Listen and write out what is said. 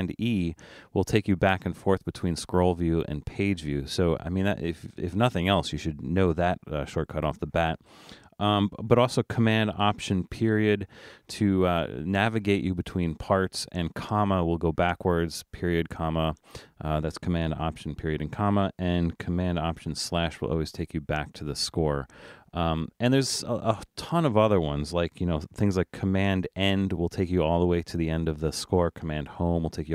E will take you back and forth between scroll view and page view. So, I mean, if nothing else, you should know that shortcut off the bat. But also Command Option period to navigate you between parts, and comma will go backwards, period, comma. That's Command Option period and comma, and Command Option / will always take you back to the score. And there's a ton of other ones, like, things like Command End will take you all the way to the end of the score. Command Home will take you